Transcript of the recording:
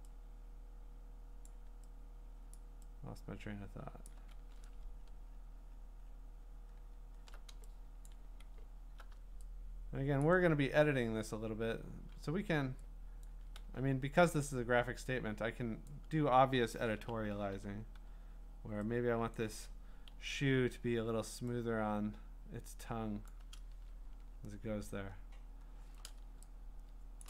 Lost my train of thought. And again, we're going to be editing this a little bit, so we can, I mean, because this is a graphic statement, I can do obvious editorializing, where maybe I want this shoe to be a little smoother on its tongue as it goes there.